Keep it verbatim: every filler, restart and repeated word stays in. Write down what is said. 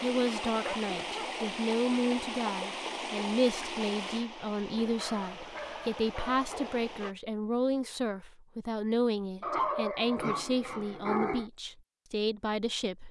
It was dark night, with no moon to guide, and mist lay deep on either side. Yet they passed the breakers and rolling surf without knowing it, and anchored safely on the beach. Stayed by the ship